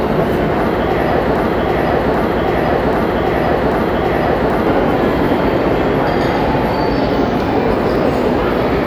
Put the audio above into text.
(no speech)